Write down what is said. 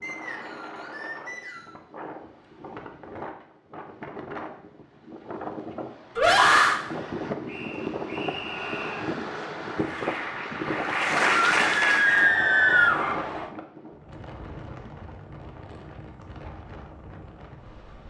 (no speech)